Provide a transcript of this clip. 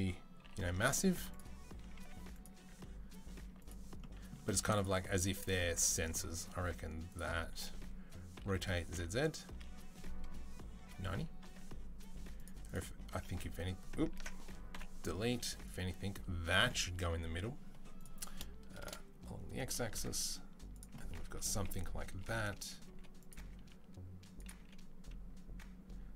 massive. But it's kind of like as if they're sensors. I reckon that rotate ZZ 90. I think if any, delete. If anything, that should go in the middle along the x-axis, and then we've got something like that.